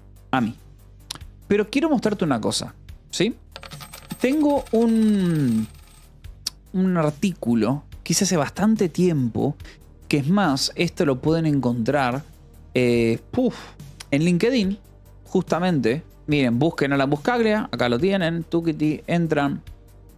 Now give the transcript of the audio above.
a mí. Pero quiero mostrarte una cosa, ¿sí? Tengo un artículo que hice hace bastante tiempo, que es más, esto lo pueden encontrar en LinkedIn, justamente. Miren, busquen a la Buscaglia, acá lo tienen, tuquiti, entran,